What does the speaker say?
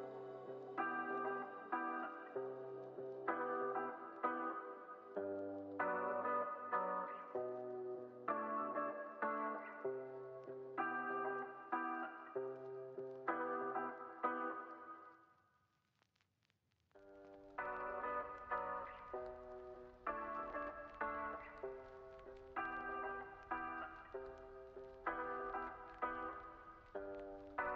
(no speech)